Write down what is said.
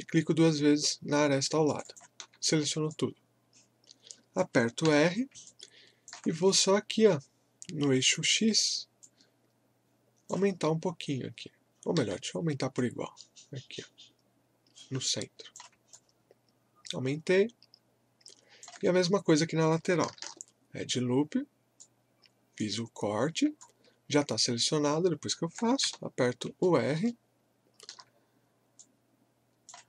e clico 2 vezes na aresta ao lado. Seleciono tudo. Aperto R e vou só aqui, ó, no eixo X, aumentar um pouquinho aqui. Ou melhor, deixa eu aumentar por igual. Aqui, ó, no centro. Aumentei. E a mesma coisa aqui na lateral. Add Loop. Fiz o corte. Já está selecionado depois que eu faço. Aperto o R.